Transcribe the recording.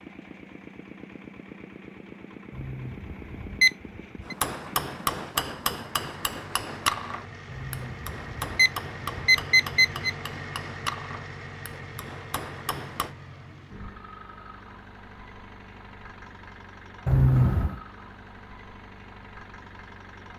(no speech)